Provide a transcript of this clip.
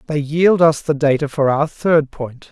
They yield us the data for our third point.